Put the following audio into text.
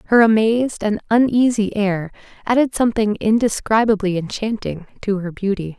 Her amazed and uneasy air added something indescribably enchanting to her beauty.